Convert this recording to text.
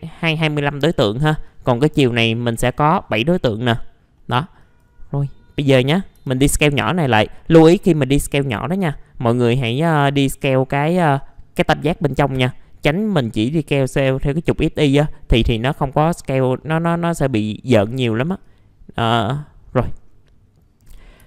25 đối tượng ha. Còn cái chiều này mình sẽ có 7 đối tượng nè. Đó. Rồi, bây giờ nhá, mình đi scale nhỏ này lại. Lưu ý khi mình đi scale nhỏ đó nha, mọi người hãy đi scale cái tam giác bên trong nha. Tránh mình chỉ đi scale theo cái trục XY á, thì nó không có scale, nó sẽ bị giỡn nhiều lắm á. Rồi.